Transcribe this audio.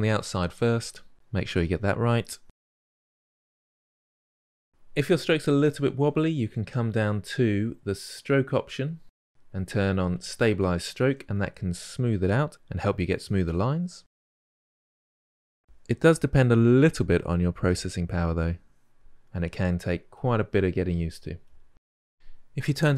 the outside first. Make sure you get that right. If your stroke's a little bit wobbly, you can come down to the stroke option and turn on stabilize stroke, and that can smooth it out and help you get smoother lines. It does depend a little bit on your processing power though, and it can take quite a bit of getting used to. If you turn